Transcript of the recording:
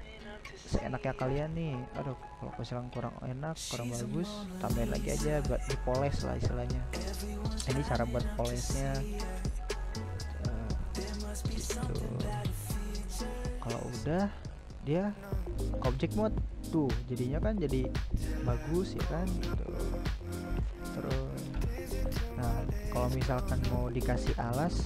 seenaknya kalian nih. Aduh, kalau misalkan kurang enak, kurang bagus, tambahin lagi aja buat dipoles lah istilahnya. Ini cara buat polesnya. Gitu. Kalau udah dia object mode tuh jadinya kan jadi bagus ya kan gitu. Terus nah kalau misalkan mau dikasih alas